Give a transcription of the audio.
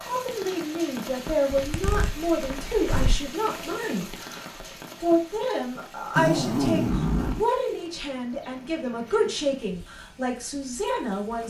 only knew that there were not more than 2, I should not mind. For them, I should take one in each hand and give them a good shaking, like Susanna once